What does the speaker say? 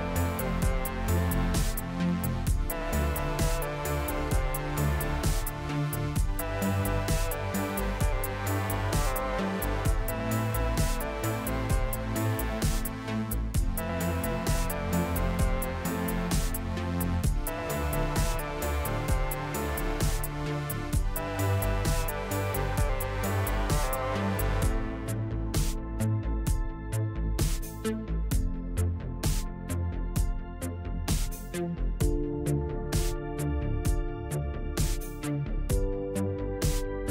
(no speech)